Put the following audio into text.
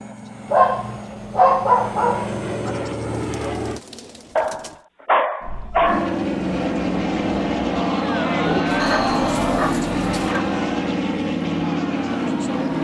(no speech)